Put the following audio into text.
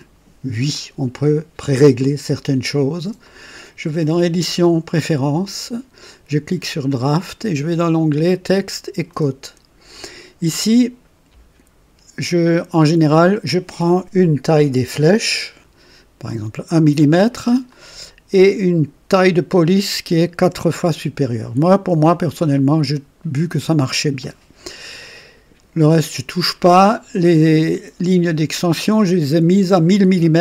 Oui, on peut pré-régler certaines choses. Je vais dans Édition, Préférences, je clique sur Draft et je vais dans l'onglet Texte et Cote. Ici, en général, je prends une taille des flèches, par exemple 1 mm, et une taille de police qui est 4 fois supérieure. Pour moi, personnellement, j'ai vu que ça marchait bien. Le reste, je ne touche pas. Les lignes d'extension, je les ai mises à 1000 mm.